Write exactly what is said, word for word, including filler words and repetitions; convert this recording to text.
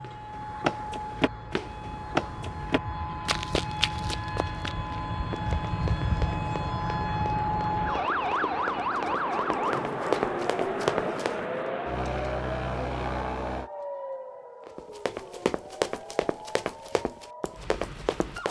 (no speech)